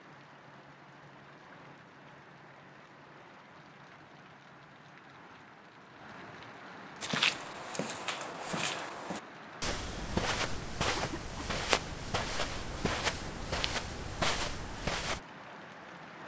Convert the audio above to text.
(no speech)